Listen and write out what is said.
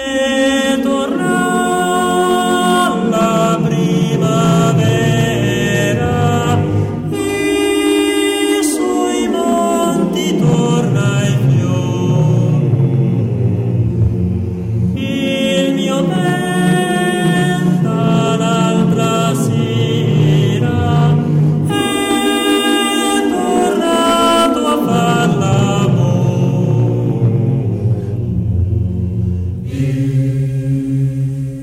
(no speech)